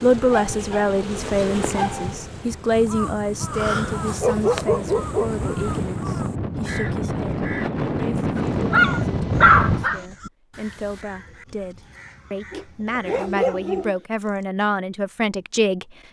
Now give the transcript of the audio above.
Lord Bellasis rallied his failing senses. His glazing eyes stared into his son's face with horrible eagerness. He shook his head, raised his arms and fell back, dead. Matter by the way he broke ever and anon into a frantic jig.